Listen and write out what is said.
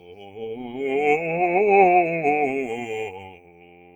(no speech)